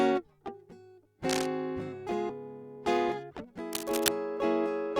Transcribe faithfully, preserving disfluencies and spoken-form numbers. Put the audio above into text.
(no speech)